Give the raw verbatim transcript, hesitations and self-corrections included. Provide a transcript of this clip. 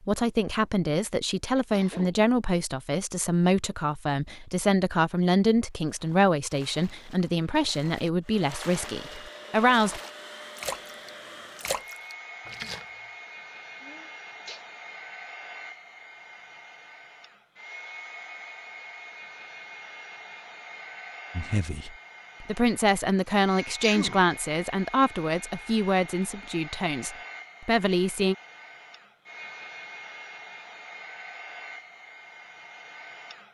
What I think happened is that she telephoned from the General Post Office to some motor car firm to send a car from London to Kingston Railway Station under the impression that it would be less risky. Aroused, heavy. The Princess and the Colonel exchanged glances and afterwards a few words in subdued tones. Beverly, seeing